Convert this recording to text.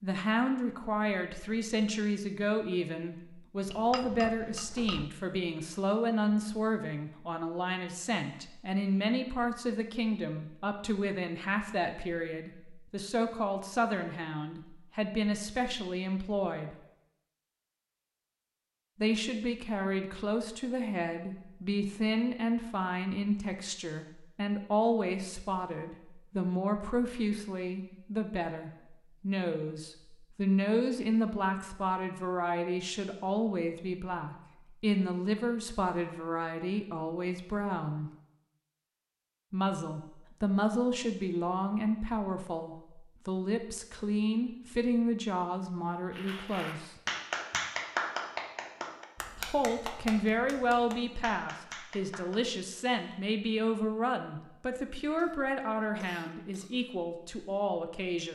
The hound required 3 centuries ago even was all the better esteemed for being slow and unswerving on a line of scent, and in many parts of the kingdom, up to within half that period, the so-called southern hound had been especially employed. They should be carried close to the head, be thin and fine in texture, and always spotted. The more profusely, the better. Nose. The nose in the black-spotted variety should always be black. In the liver-spotted variety, always brown. Muzzle. The muzzle should be long and powerful. The lips clean, fitting the jaws moderately close. Holt can very well be passed. His delicious scent may be overrun, but the purebred Otterhound is equal to all occasions.